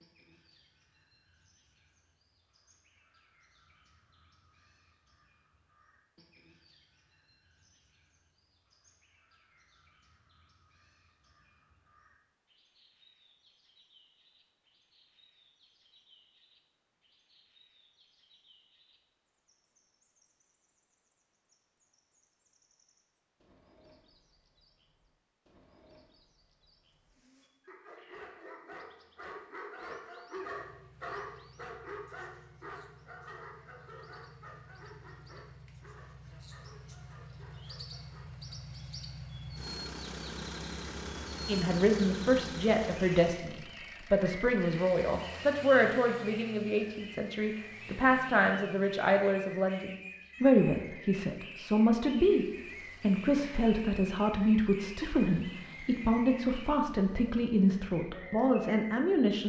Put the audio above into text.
Had risen the first jet of her destiny. But the spring was royal. Such were, towards the beginning of the 18th century, the pastimes of the rich idlers of London. "Very well," he said, "so must it be." And Chris felt that his heartbeat would stifle him. It pounded so fast and thickly in his throat. Balls and ammunition